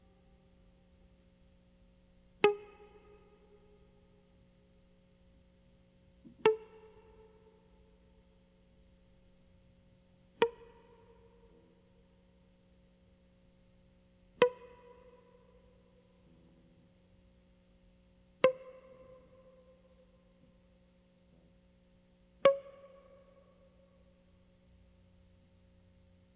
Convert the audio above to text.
(no speech)